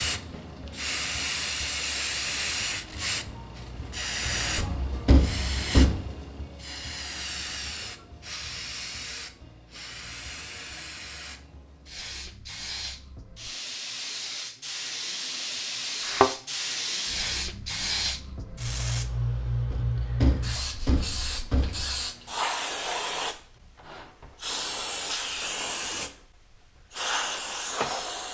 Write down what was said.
(no speech)